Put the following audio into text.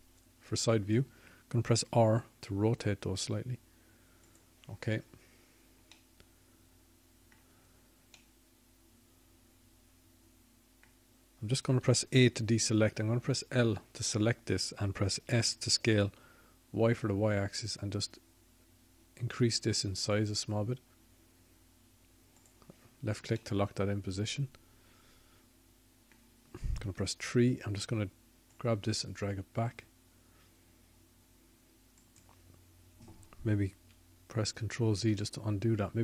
for side view. I'm going to press R to rotate those slightly. Okay. I'm just going to press A to deselect. I'm going to press L to select this and press S to scale, Y for the Y axis, and just increase this in size a small bit. Left click to lock that in position. I'm going to press 3. I'm just going to grab this and drag it back. Maybe press Ctrl Z just to undo that. Maybe